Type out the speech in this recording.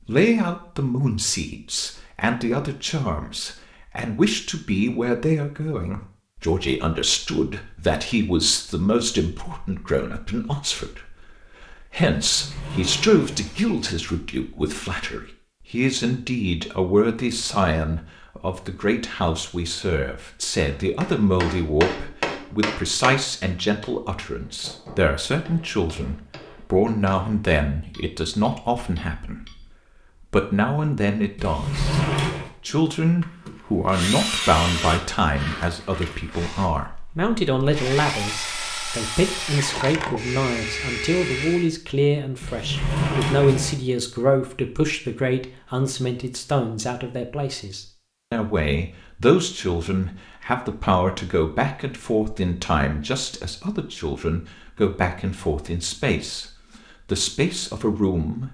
Lay out the moon seeds and the other charms, and wish to be where they are going." Georgie understood that he was the most important grown-up in Oxford. Hence he strove to gild his rebuke with flattery. "He is indeed a worthy scion of the great house we serve," said the other Mouldiwarp with precise and gentle utterance. "There are certain children, born now and then. It does not often happen, but now and then it does. Children who are not bound by time as other people are. Mounted on little ladders, they pick and scrape with knives until the wall is clear and fresh, with no insidious growth to push the great uncemented stones out of their places. In their way, those children have the power to go back and forth in time just as other children go back and forth in space. The space of a room